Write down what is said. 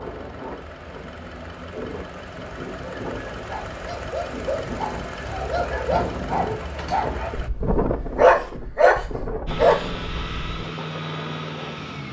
(no speech)